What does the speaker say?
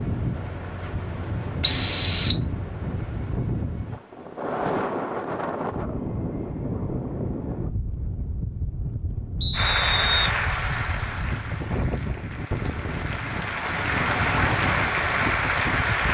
(no speech)